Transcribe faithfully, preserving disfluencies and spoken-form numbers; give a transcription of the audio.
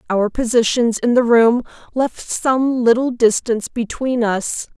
Our positions in the room left some little distance between us.